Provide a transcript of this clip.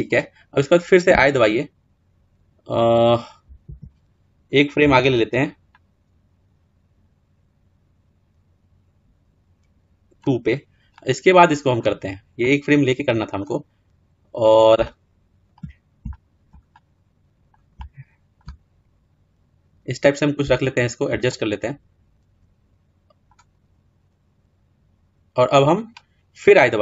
ठीक है। अब इसके बाद फिर से आई दबाइए, एक फ्रेम आगे ले लेते हैं 2 पे। इसके बाद इसको हम करते हैं, ये एक फ्रेम लेके करना था हमको, और इस टाइप से हम कुछ रख लेते हैं, इसको एडजस्ट कर लेते हैं। और अब हम फिर आई